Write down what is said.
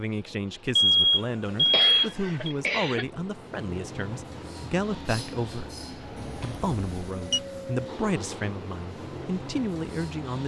Having exchanged kisses with the landowner, with whom he was already on the friendliest terms, galloped back over abominable roads in the brightest frame of mind, continually urging on the